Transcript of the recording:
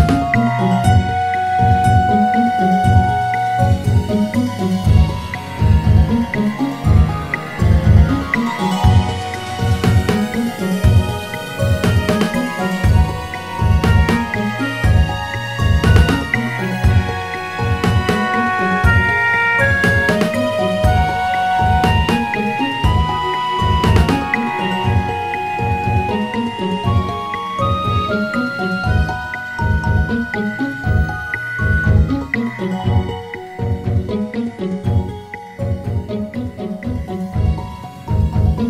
(no speech)